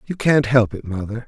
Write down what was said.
You can't help it, Mother.